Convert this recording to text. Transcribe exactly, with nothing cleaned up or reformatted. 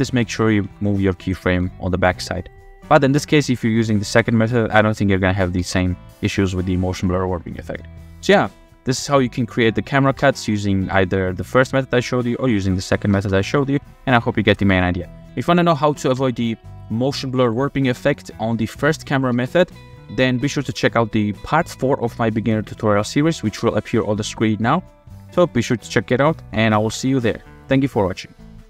just make sure you move your keyframe on the back side. But in this case, if you're using the second method, I don't think you're going to have the same issues with the motion blur warping effect. So yeah, this is how you can create the camera cuts using either the first method I showed you or using the second method I showed you. And I hope you get the main idea. If you want to know how to avoid the motion blur warping effect on the first camera method, then be sure to check out the part four of my beginner tutorial series, which will appear on the screen now. So be sure to check it out, and I will see you there. Thank you for watching.